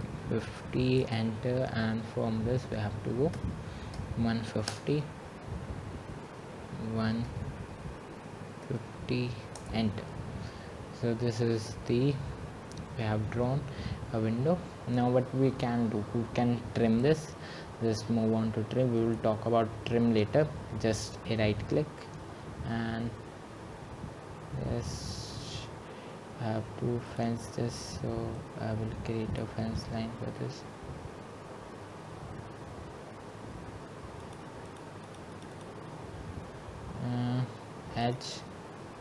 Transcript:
50, enter, and from this we have to go 150, 150, enter. So this is we have drawn a window. Now what we can do, we can trim this. Just move on to trim. We will talk about trim later. Just a right click and yes, I have to fence this, so I will create a fence line for this. Edge,